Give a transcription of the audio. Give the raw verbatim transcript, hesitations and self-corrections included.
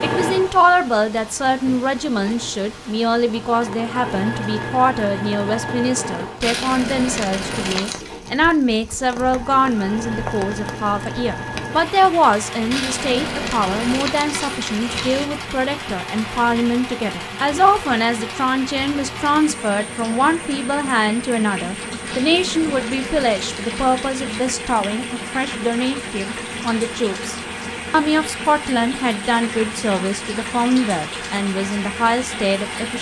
It was intolerable that certain regiments should, merely because they happened to be quartered near Westminster, take on themselves to be and unmake several governments in the course of half a year. But there was in the state a power more than sufficient to deal with Protector and Parliament together. As often as the truncheon was transferred from one feeble hand to another, the nation would be pillaged for the purpose of bestowing a fresh donative on the troops. The Army of Scotland had done good service to the Commonwealth and was in the highest state of efficiency.